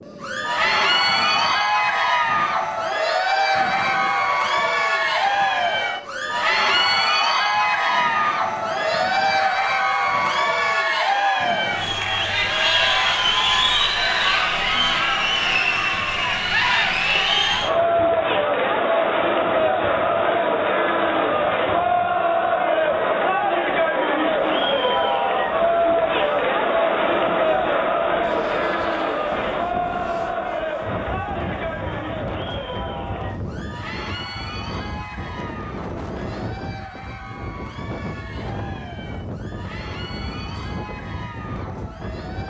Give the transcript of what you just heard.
(no speech)